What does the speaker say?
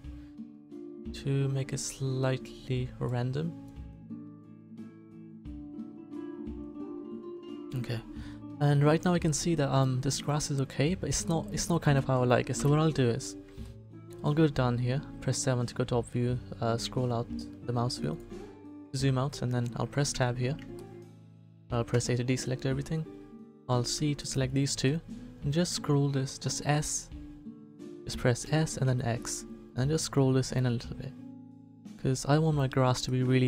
to make it slightly random. Okay, and right now I can see that this grass is okay, but it's not kind of how I like it. So what I'll do is I'll go down here, press 7 to go to top view, scroll out the mouse wheel, zoom out, and then I'll press tab here. I'll press A to deselect everything. I'll C to select these two, and just scroll this, just S, just press S and then X, and just scroll this in a little bit, because I want my grass to be really